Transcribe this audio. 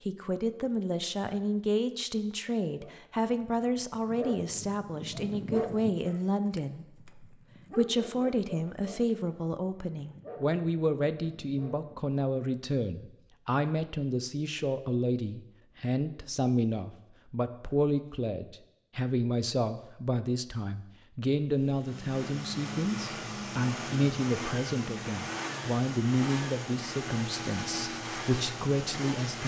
He quitted the militia and engaged in trade, having brothers already established in a good way in London, which afforded him a favourable opening. When we were ready to embark on our return, I met on the seashore a lady, handsome enough, but poorly clad. Having myself, by this time, gained another 1,000 sequins, I made him a present of them, while the meaning of this circumstance, which greatly astonished